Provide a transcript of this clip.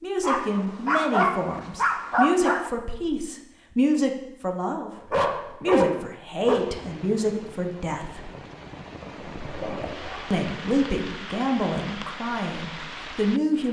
Music in many forms. Music for peace, music for love, music for hate, and music for death. Leaping, gambling, crying, the new